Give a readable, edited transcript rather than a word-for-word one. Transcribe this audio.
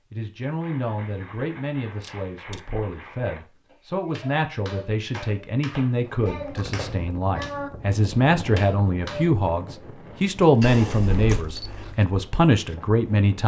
It is generally known that a great many of the slaves were poorly fed, so it was natural that they should take anything they could to sustain life. As his master had only a few hogs, he stole many from the neighbors, and was punished a great many times.